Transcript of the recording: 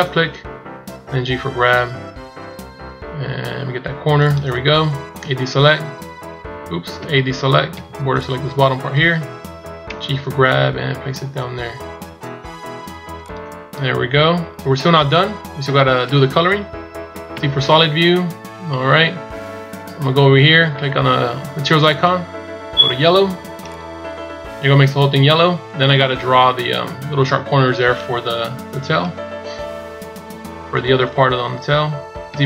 left click, and G for grab, and we get that corner. There we go. AD select. Oops. AD select. Border select this bottom part here. G for grab and place it down there. There we go. So we're still not done. We still gotta do the coloring. C for solid view. All right. So I'm gonna go over here. Click on the materials icon. Go to yellow. You're gonna make the whole thing yellow. Then I gotta draw the little sharp corners there for the tail. For the other part on the tail.